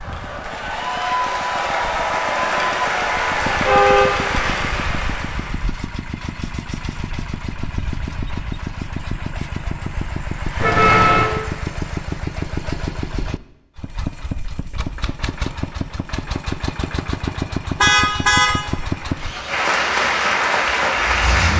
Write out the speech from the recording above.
(no speech)